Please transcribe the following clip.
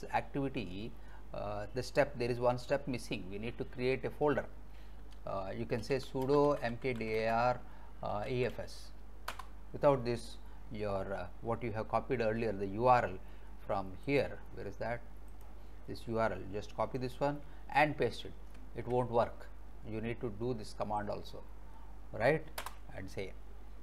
activity, there is one step missing. We need to create a folder. You can say sudo mkdir efs. Without this, your what you have copied earlier, the URL from here, where is that? This URL, just copy this one and paste it. It won't work. You need to do this command also, right? And say